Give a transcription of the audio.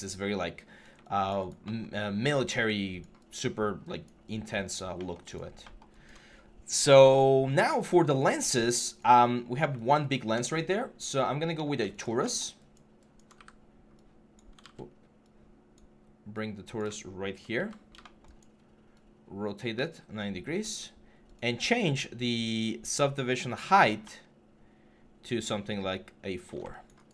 this very like military, super like intense look to it. So now for the lenses, we have one big lens right there. So I'm gonna go with a Taurus. Bring the Taurus right here. Rotate it 90 degrees. And change the subdivision height to something like a 4.